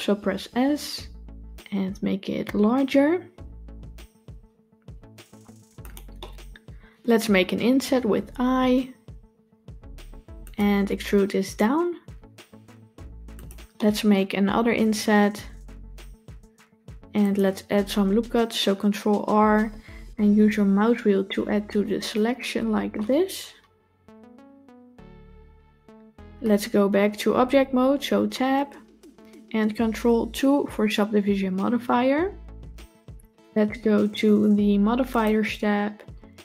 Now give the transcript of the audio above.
So press S and make it larger. Let's make an inset with I and extrude this down. Let's make another inset and let's add some loop cuts. So Ctrl R and use your mouse wheel to add to the selection like this. Let's go back to object mode, so tab and Ctrl 2 for subdivision modifier. Let's go to the modifiers tab